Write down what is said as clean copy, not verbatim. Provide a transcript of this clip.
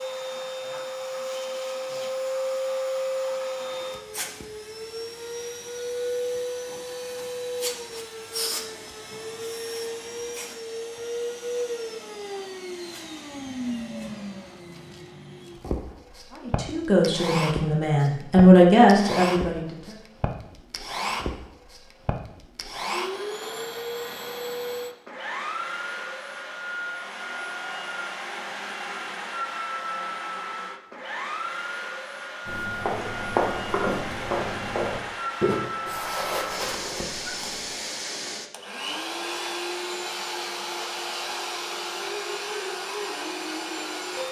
Goes to the making the man. And what I guess everybody did.